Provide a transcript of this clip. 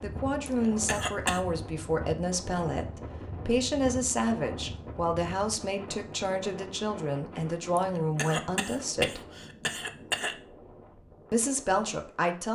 The quadroon sat for hours before Edna's pallet, patient as a savage, while the housemaid took charge of the children and the drawing room went undusted. Mrs. Belthrop, I tell